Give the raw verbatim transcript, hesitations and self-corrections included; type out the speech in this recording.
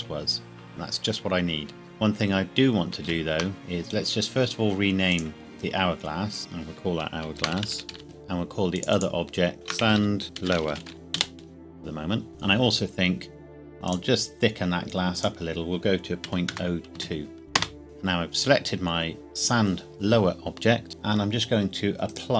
was. And that's just what I need. One thing I do want to do though is let's just first of all rename the hourglass, and we'll call that hourglass, and we'll call the other object sand lower for the moment. And I also think I'll just thicken that glass up a little. We'll go to zero point zero two. Now I've selected my sand lower object, and I'm just going to apply